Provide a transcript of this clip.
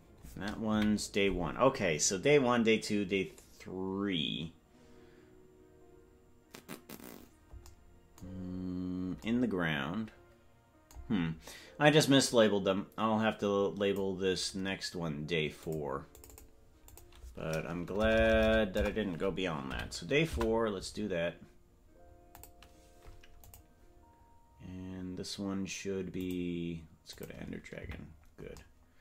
That one's day 1. Okay, so day 1, day 2, day 3. In the ground. I just mislabeled them. I'll have to label this next one day 4. But I'm glad that I didn't go beyond that. So day 4, let's do that. And this one should be... Let's go to Ender Dragon. Good.